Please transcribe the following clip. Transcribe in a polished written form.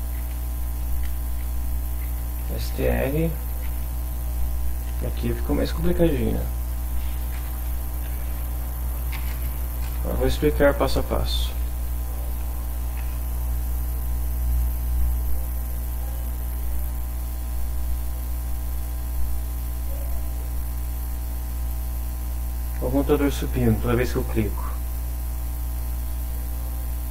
STR. Aqui ficou mais complicadinho, né? Agora vou explicar passo a passo. O computador subindo toda vez que eu clico.